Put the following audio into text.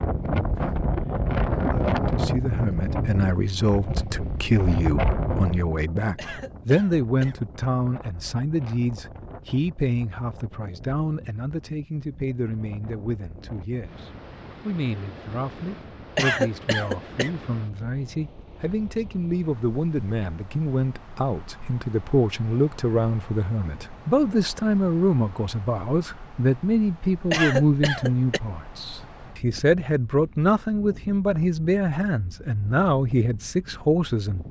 I went to see the hermit, and I resolved to kill you on your way back." Then they went to town and signed the deeds, he paying half the price down and undertaking to pay the remainder within 2 years. We may live roughly, but at least we are free from anxiety. Having taken leave of the wounded man, the king went out into the porch and looked around for the hermit. About this time a rumor got about that many people were moving to new parts. He said had brought nothing with him but his bare hands, and now he had 6 horses and